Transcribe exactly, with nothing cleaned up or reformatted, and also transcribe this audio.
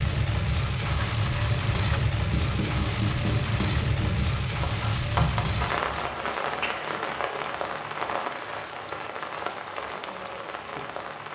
(no speech)